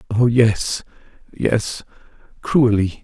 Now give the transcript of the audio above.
Oh yes, yes, cruelly.